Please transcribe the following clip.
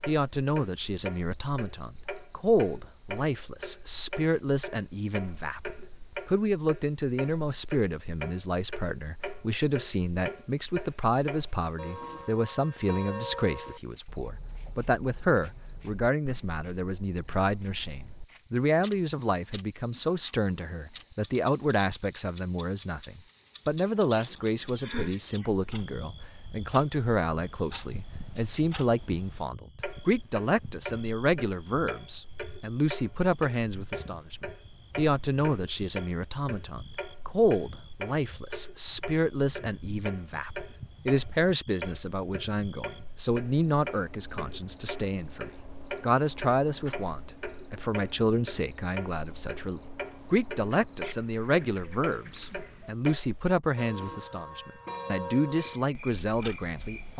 He ought to know that she is a mere automaton, cold, lifeless, spiritless, and even vapid. Could we have looked into the innermost spirit of him and his life's partner, we should have seen that, mixed with the pride of his poverty, there was some feeling of disgrace that he was poor, but that with her, regarding this matter, there was neither pride nor shame. The realities of life had become so stern to her that the outward aspects of them were as nothing. But nevertheless, Grace was a pretty, simple-looking girl, and clung to her ally closely, and seemed to like being fondled. Greek delectus and the irregular verbs! And Lucy put up her hands with astonishment. He ought to know that she is a mere automaton, cold, lifeless, spiritless, and even vapid. It is parish business about which I am going, so it need not irk his conscience to stay in for me. God has tried us with want, and for my children's sake I am glad of such relief. Greek delectus and the irregular verbs! And Lucy put up her hands with astonishment. I do dislike Griselda Grantley